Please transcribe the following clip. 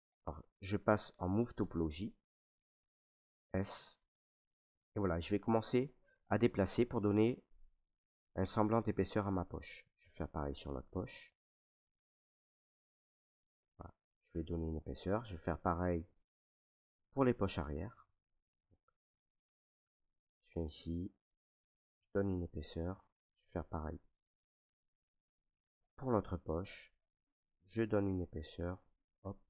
Alors, je passe en Move Topologie, S, et voilà, je vais commencer à déplacer pour donner un semblant d'épaisseur à ma poche. Je vais faire pareil sur l'autre poche. Voilà, je vais donner une épaisseur. Je vais faire pareil pour les poches arrière. Je viens ici, je donne une épaisseur. Je vais faire pareil pour l'autre poche. Je donne une épaisseur. Hop.